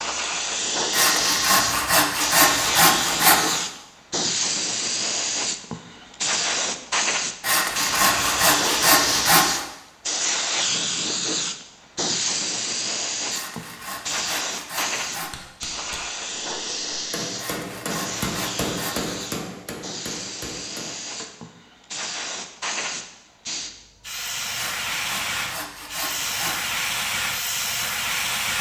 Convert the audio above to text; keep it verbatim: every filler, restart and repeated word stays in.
(no speech)